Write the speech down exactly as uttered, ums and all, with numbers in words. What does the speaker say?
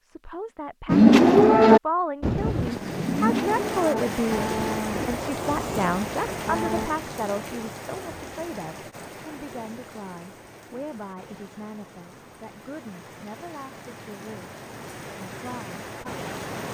Suppose that package would fall and kill me. How dreadful it would be! And she sat down just under the pack saddle she was so much afraid of, and began to cry, whereby it is manifest that goodness never lasted for rich, and pride